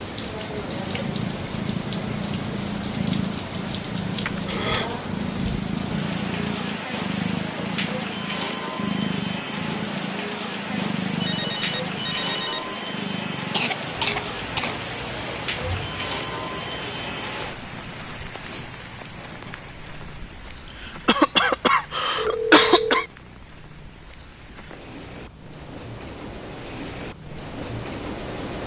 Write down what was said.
(no speech)